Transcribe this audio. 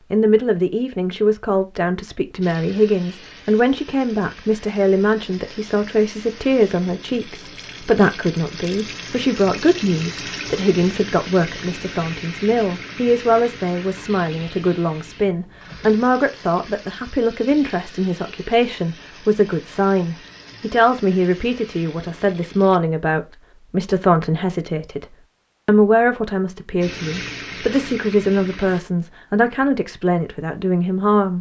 In the middle of the evening she was called down to speak to Mary Higgins, and when she came back Mr. Hale imagined that he saw traces of tears on her cheeks, but that could not be, for she brought good news, that Higgins had got work at Mr. Thornton's mill. He, as well as they, was smiling at a good long spin, and Margaret thought that the happy look of interest in his occupation was a good sign. "He tells me he repeated to you what I said this morning about—" Mr. Thornton hesitated. "I am aware of what I must appear to you, but the secret is another person's, and I cannot explain it without doing him harm."